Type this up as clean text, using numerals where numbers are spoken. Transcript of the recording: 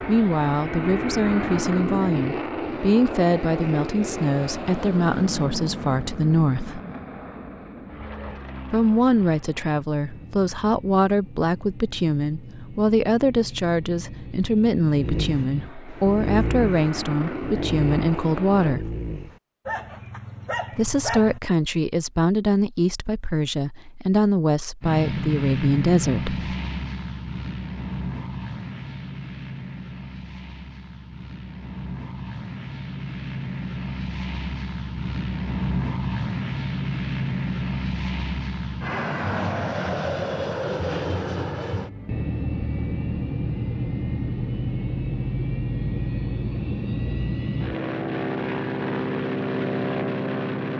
Meanwhile, the rivers are increasing in volume, being fed by the melting snows at their mountain sources far to the north. From one, writes a traveler, flows hot water black with bitumen, while the other discharges intermittently bitumen, or after a rainstorm, bitumen and cold water. This historic country is bounded on the east by Persia and on the west by the Arabian Desert.